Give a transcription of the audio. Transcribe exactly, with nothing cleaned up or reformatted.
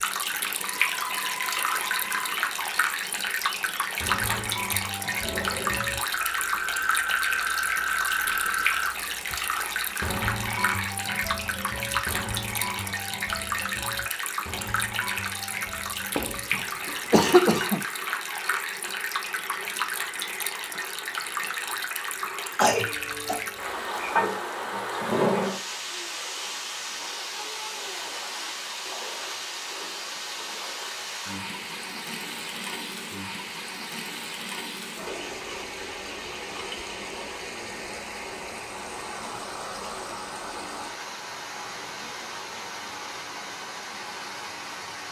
(no speech)